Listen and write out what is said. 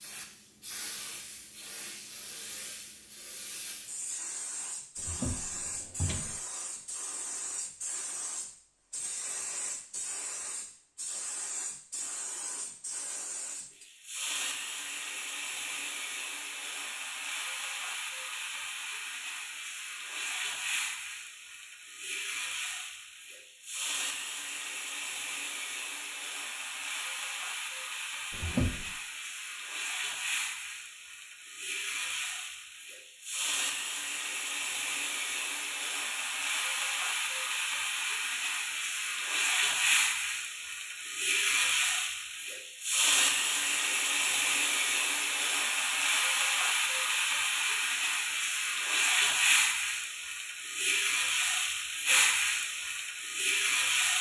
(no speech)